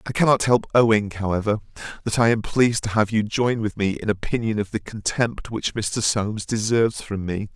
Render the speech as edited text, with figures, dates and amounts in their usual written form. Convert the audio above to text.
I cannot help owing, however, that I am pleased to have you join with me in opinion of the contempt which Mr. Solmes deserves from me.